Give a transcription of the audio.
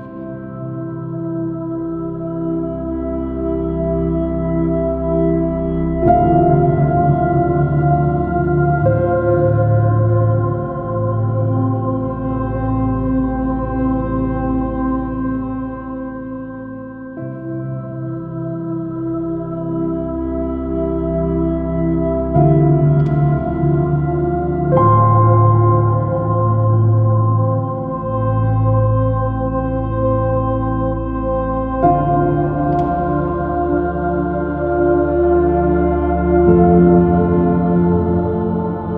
(no speech)